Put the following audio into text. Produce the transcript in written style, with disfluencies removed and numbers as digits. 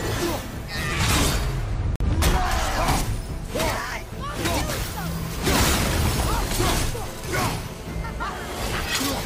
(no speech)